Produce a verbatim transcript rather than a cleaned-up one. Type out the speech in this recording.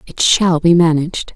It shall be managed.